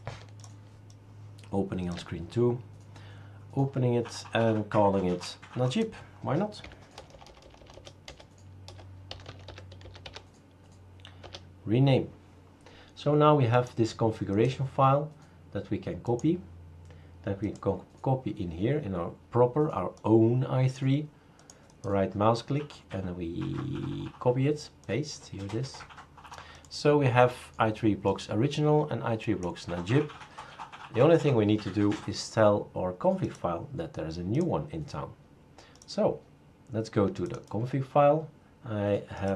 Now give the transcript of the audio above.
opening on screen 2, opening it and calling it Najib. Why not? Rename. So now we have this configuration file that we can copy, that we can copy in here in our own i3. Right mouse click and we copy it, paste, here it is. So we have i3 blocks original and i3 blocks Najib. The only thing we need to do is tell our config file that there is a new one in town. So let's go to the config file. I have